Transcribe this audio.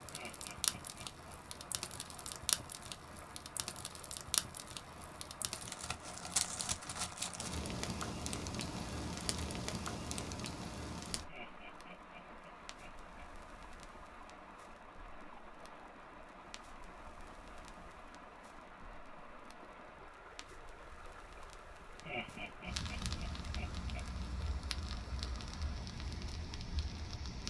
(no speech)